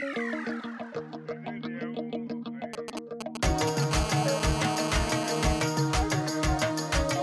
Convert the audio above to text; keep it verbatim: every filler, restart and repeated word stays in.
(no speech)